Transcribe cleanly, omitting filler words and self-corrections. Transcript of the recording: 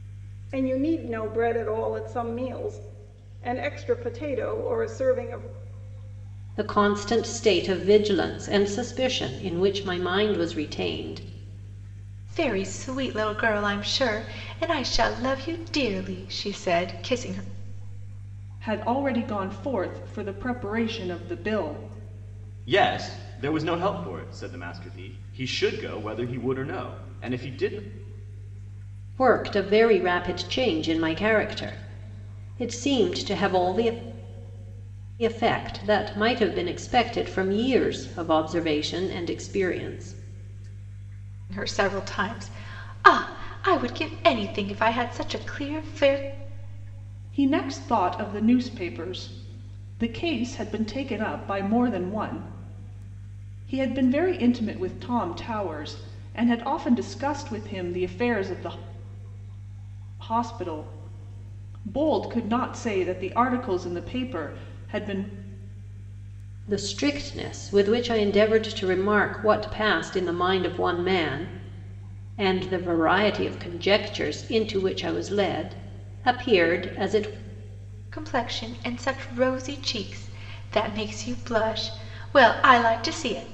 and you need no bread at all at some meals. An extra potato or a serving of... The constant state of vigilance and suspicion in which my mind was retained. Very sweet little girl, I'm sure, and I shall love you dearly, she said, kissing her. Had already gone forth for the preparation of the bill. Yes, there was no help for it, said the master thief. He should go whether he would or no, and if he didn't... Worked a very rapid change in my character. It seemed to have all the effect that might have been expected from years of observation and experience. Her several times. Ah, I would give anything if I had such a clear, fair... He next thought of the newspapers. The case had been taken up by more than one. He had been very intimate with Tom Towers, and had often discussed with him the affairs of the hospital. Bold could not say that the articles in the paper had been... The strictness with which I endeavored to remark what passed in the mind of one man, and the variety of conjectures into which I was led, appeared as it... Complexion and such rosy cheeks, that makes you blush. Well, I like to see it.